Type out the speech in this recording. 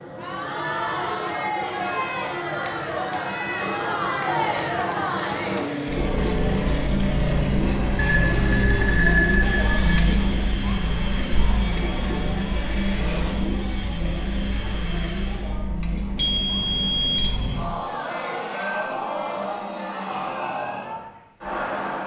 (no speech)